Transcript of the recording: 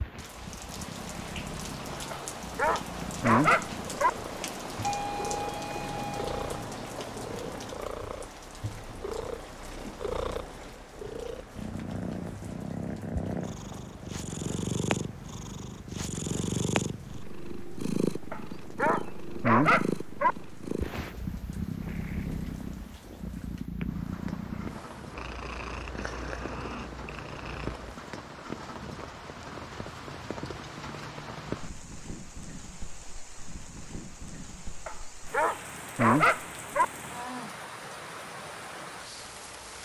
(no speech)